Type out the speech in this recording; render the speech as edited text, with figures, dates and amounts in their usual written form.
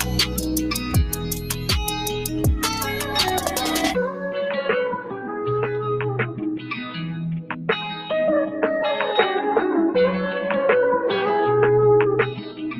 (no speech)